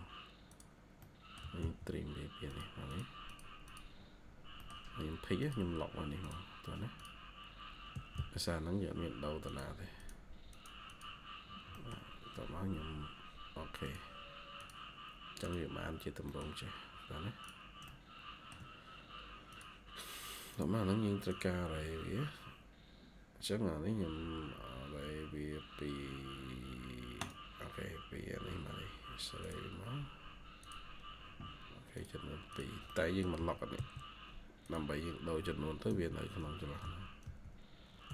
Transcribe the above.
trim đi phía này đấy mình thấy nhưng lọc vào này mà rồi đấy cái sàn nó nhận miệng đâu tận nào thế tao nói nhầm ok trong việc mà ăn chia tầm bông chứ rồi đấy tao mà nó nhìn tra ca rồi chắc là đấy nhầm về vì ok vì này mà đi sẽ nó ok cho nên vì tại nhưng mình lọc này làm bậy đôi chân luôn tới viện này không làm cho